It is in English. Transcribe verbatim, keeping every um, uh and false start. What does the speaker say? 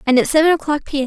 And at seven o'clock p m